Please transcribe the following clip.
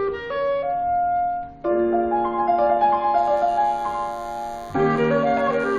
(no speech)